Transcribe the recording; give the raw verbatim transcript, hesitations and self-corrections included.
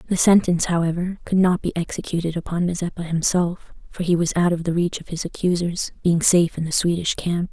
The sentence, however, could not be executed upon Mazeppa himself, for he was out of the reach of his accusers, being safe in the Swedish camp.